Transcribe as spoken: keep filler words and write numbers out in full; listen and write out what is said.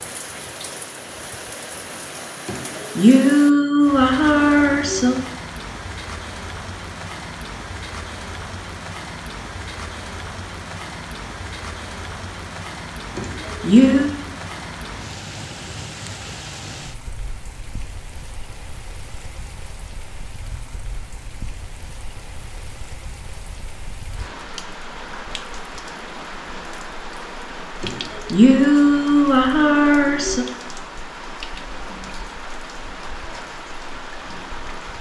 You are so you You are so